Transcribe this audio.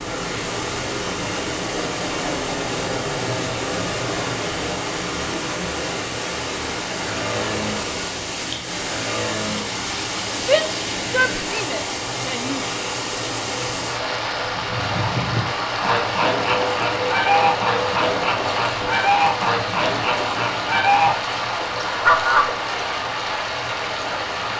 (no speech)